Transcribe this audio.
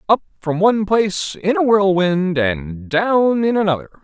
Up from one place in a whirlwind and down in another.